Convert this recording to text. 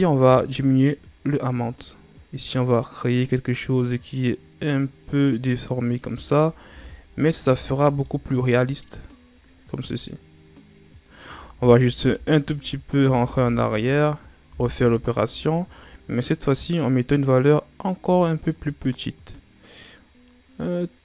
Et on va diminuer le amount. Ici, on va créer quelque chose qui est un peu déformé comme ça, mais ça fera beaucoup plus réaliste, comme ceci. On va juste un tout petit peu rentrer en arrière, refaire l'opération, mais cette fois-ci en mettant une valeur encore un peu plus petite.